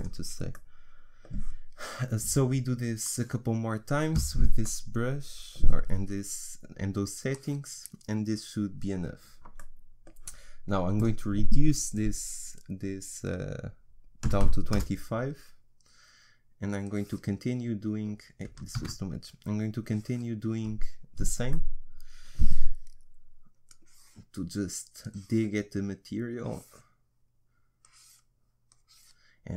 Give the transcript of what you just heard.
to say. So we do this a couple more times with this brush and those settings, and this should be enough. Now I'm going to reduce this down to 25, and I'm going to continue doing this was too much. I'm going to continue doing the same to just dig at the material.